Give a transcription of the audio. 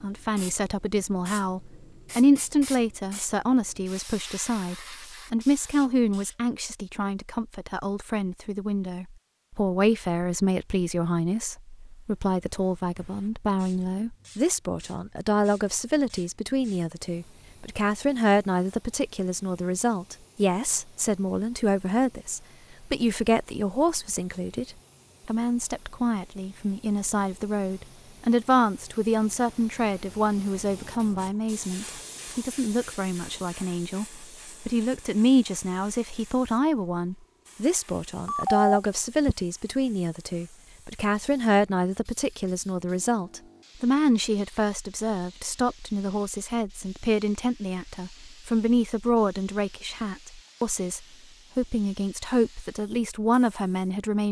Aunt Fanny set up a dismal howl. An instant later, Sir Honesty was pushed aside, and Miss Calhoun was anxiously trying to comfort her old friend through the window. "Poor wayfarers, may it please your highness," replied the tall vagabond, bowing low. This brought on a dialogue of civilities between the other two, but Catherine heard neither the particulars nor the result. "Yes," said Morland, who overheard this, "but you forget that your horse was included." A man stepped quietly from the inner side of the road, and advanced with the uncertain tread of one who is overcome by amazement. "He doesn't look very much like an angel, but he looked at me just now as if he thought I were one." This brought on a dialogue of civilities between the other two, but Catherine heard neither the particulars nor the result. The man she had first observed stopped near the horses' heads and peered intently at her from beneath a broad and rakish hat. Horses, hoping against hope that at least one of her men had remained